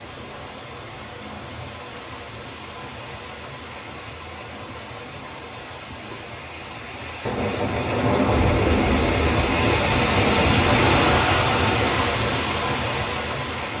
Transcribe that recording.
(no speech)